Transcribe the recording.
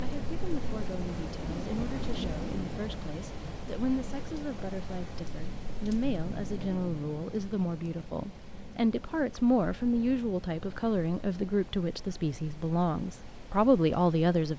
I have given the foregoing details in order to show, in the first place, that when the sexes of butterflies differ, the male, as a general rule, is the more beautiful, and departs more from the usual type of colouring of the group to which the species belongs. Probably all the others of